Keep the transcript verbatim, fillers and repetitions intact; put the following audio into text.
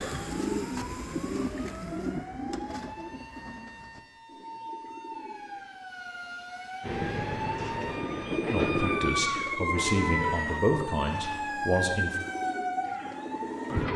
Practice of receiving under both kinds was in